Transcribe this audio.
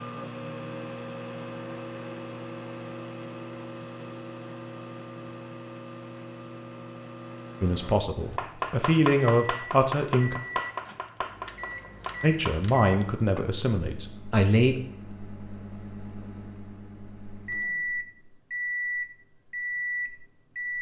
As possible. A feeling of utter nature mine could never assimilate. I lay...